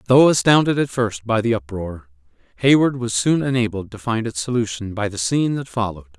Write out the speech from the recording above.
Though astounded at first by the uproar, Hayward was soon enabled to find its solution by the scene that followed.